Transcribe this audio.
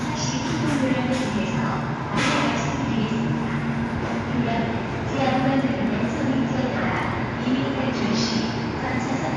(no speech)